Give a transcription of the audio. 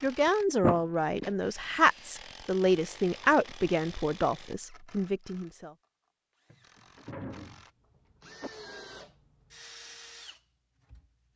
"Your gowns are all right, and those hats the latest thing out," began poor Adolphus, convicting himself.